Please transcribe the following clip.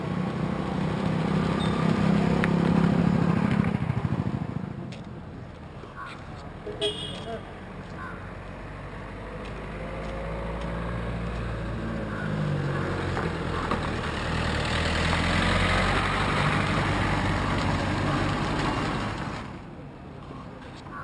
(no speech)